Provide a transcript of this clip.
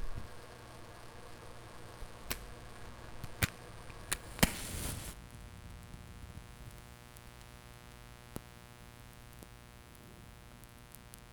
(no speech)